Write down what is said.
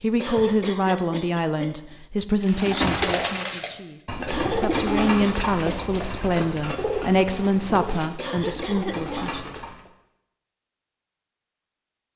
He recalled his arrival on the island, his presentation to his native chief, a subterranean palace full of splendor, an excellent supper, and a spoonful of passion.